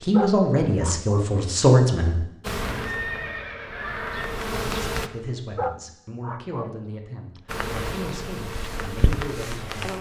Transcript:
He was already a skillful swordsman with his weapons and were killed in the attempt. But he escaped and made his way